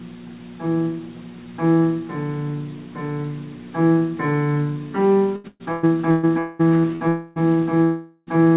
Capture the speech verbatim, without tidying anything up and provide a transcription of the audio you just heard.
(no speech)